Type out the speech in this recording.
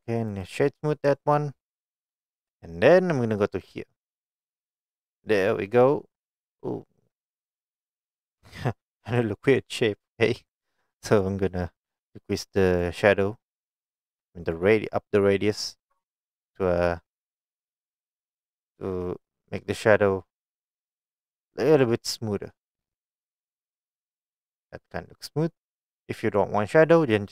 Okay, and shade smooth that one. And then I'm gonna go to here. There we go. Ooh. I look weird shape, okay? So I'm gonna decrease the shadow and up the radius to make the shadow a little bit smoother. That kind of looks smooth. If you don't want shadow, then